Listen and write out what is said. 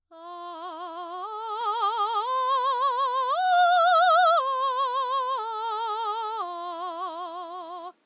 (no speech)